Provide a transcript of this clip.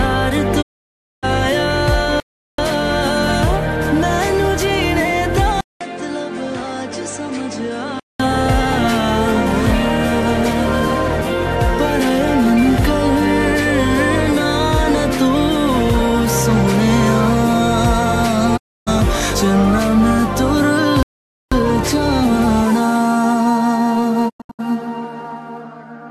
(no speech)